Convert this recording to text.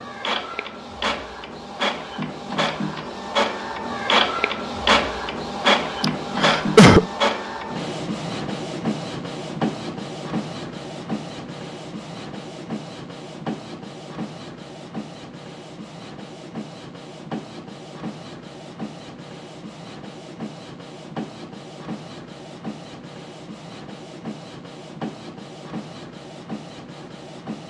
(no speech)